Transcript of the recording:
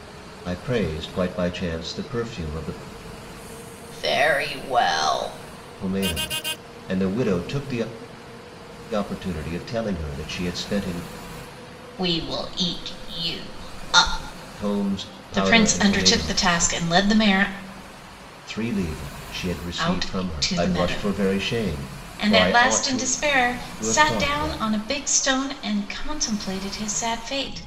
I praised, quite by chance, the perfume of the... Very well. ...pomatum, and the widow took the opportunity of telling her that she had spent in... We will eat you up. Combs, the prince undertook the task and led the mare 3 livres she had received from her. I blushed for very shame. And at last, in despair, sat down on a big stone and contemplated his sad fate.